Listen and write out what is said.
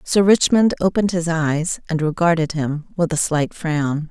Sir Richmond opened his eyes and regarded him with a slight frown.